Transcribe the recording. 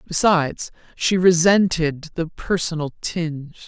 Besides, she resented the personal tinge.